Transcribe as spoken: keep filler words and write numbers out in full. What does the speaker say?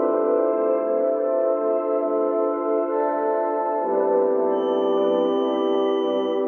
(no speech)